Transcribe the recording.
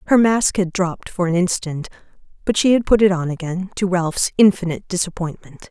Her mask had dropped for an instant, but she had put it on again, to Ralph's infinite disappointment.